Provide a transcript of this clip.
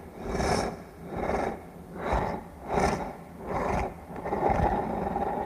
(no speech)